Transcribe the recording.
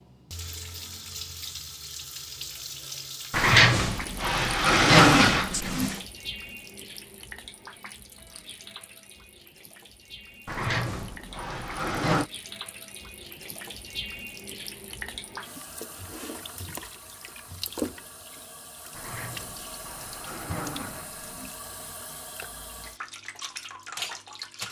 (no speech)